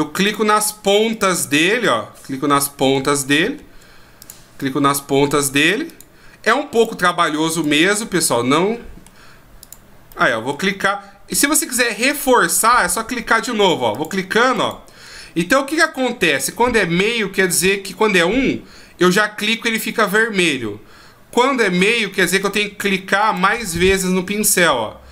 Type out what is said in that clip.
Eu clico nas pontas dele, ó. Clico nas pontas dele. Clico nas pontas dele. É um pouco trabalhoso mesmo, pessoal. Não... Aí, ó. Vou clicar. E se você quiser reforçar, é só clicar de novo, ó. Vou clicando, ó. Então, o que acontece? Quando é meio, quer dizer que quando é 1, eu já clico e ele fica vermelho. Quando é meio, quer dizer que eu tenho que clicar mais vezes no pincel, ó.